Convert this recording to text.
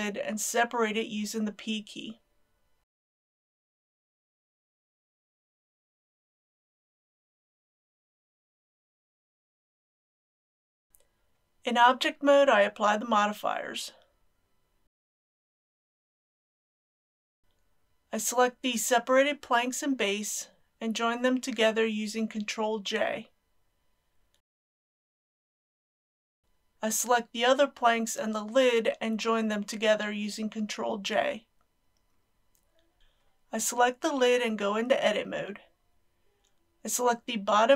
and separate it using the P key. In object mode, I apply the modifiers. I select these separated planks and base and join them together using Ctrl-J. I select the other planks and the lid and join them together using Ctrl-J. I select the lid and go into edit mode. I select the bottom